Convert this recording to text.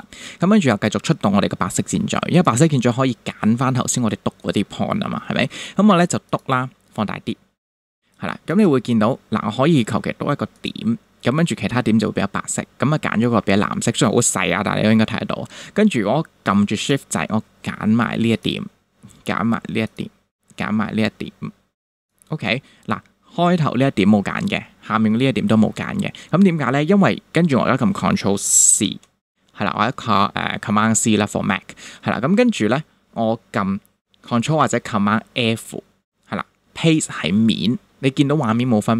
咁跟住又繼續出動我哋嘅白色箭嘴，因為白色箭嘴可以揀翻頭先我哋讀嗰啲 point 啊嘛，係咪？咁我咧就篤啦，放大啲，係啦。咁你會見到嗱，我可以求其篤一個點，咁跟住其他點就會變咗白色，咁啊揀咗個變咗藍色，雖然好細啊，但係你都應該睇得到。跟住我撳住 Shift 掣，我揀埋呢一點，揀埋呢一點，揀埋呢一點。OK， 嗱，開頭呢一點冇揀嘅，下面呢一點都冇揀嘅。咁點解咧？因為跟住我而家撳 Control C。係啦，我一個Command C 啦 for Mac 係啦，咁跟住咧我撳 Control 或者 Command F 係啦 ，paste 喺面，你見到畫面冇分